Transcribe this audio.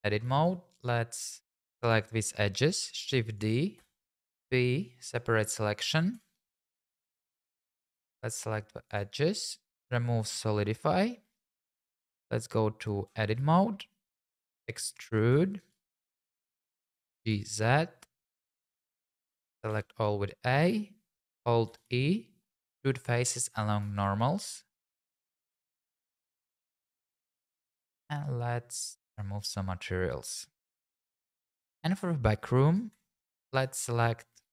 edit mode. Let's select these edges, Shift D, P, separate selection. Let's select the edges, remove solidify. Let's go to edit mode, extrude, GZ, select all with A, hold E, extrude faces along normals. And let's remove some materials. And for the backroom, let's select